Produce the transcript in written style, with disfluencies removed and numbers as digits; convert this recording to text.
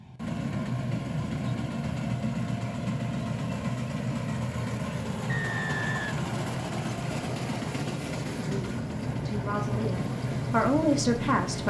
Rosalia are only surpassed by